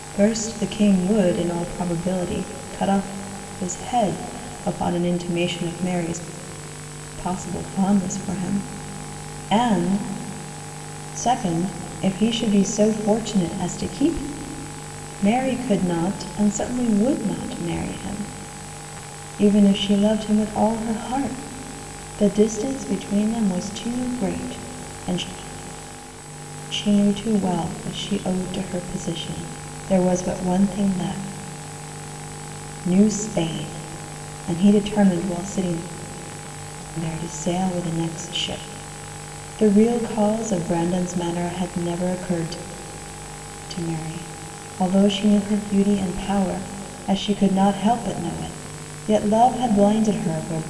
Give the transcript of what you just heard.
First, the king would, in all probability, cut off his head upon an intimation of Mary's possible fondness for him. And, second, if he should be so fortunate as to keep him, Mary could not, and certainly would not, marry him. Even if she loved him with all her heart, the distance between them was too great, and she knew too well what she owed to her position. There was but one thing left: New Spain, and he determined while sitting there to sail with the next ship. The real cause of Brandon's manner had never occurred to Mary, although she knew her beauty and power, as she could not help but know it. Yet love had blinded her where